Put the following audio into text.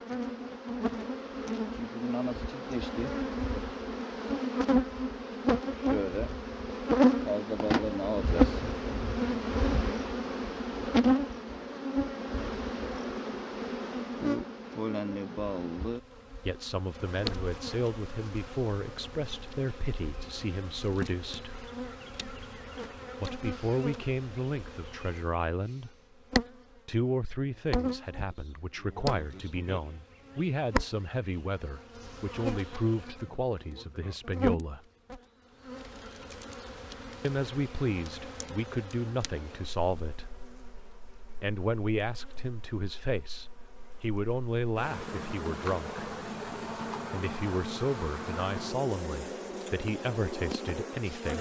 Çünkü bunun anası çiftleşti. Şöyle fazla ballarını alacağız. Polenli ballı. Yet some of the men who had sailed with him before expressed their pity to see him so reduced. But before we came the length of Treasure Island, 2 or 3 things had happened which required to be known. We had some heavy weather, which only proved the qualities of the Hispaniola. And as we pleased, we could do nothing to solve it. And when we asked him to his face, he would only laugh if he were drunk. And if he were sober, deny solemnly that he ever tasted anything